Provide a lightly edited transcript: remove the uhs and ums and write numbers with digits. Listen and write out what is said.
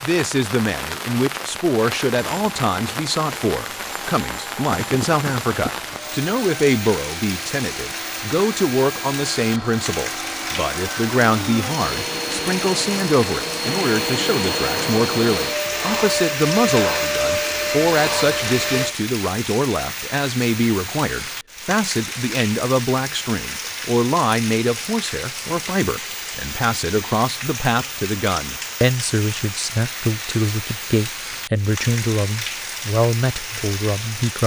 This is the manner in which spoor should at all times be sought for. Cummings, life in South Africa. To know if a burrow be tenanted, go to work on the same principle. But if the ground be hard, sprinkle sand over it in order to show the tracks more clearly, opposite the muzzle of the gun, or at such distance to the right or left as may be required. Fasten the end of a black string or line made of horsehair or fiber, and pass it across the path to the gun. Then Sir Richard snapped to the wicket gate and returned to Robin. "Well met, old Robin," he cried.